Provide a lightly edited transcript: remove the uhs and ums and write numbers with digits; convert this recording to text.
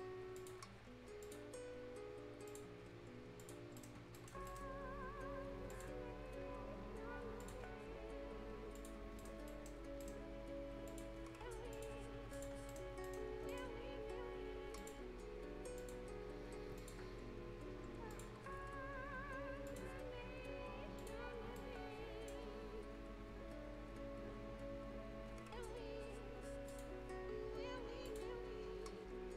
(no speech)